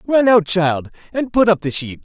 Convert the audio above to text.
Run out, child, and put up the sheep.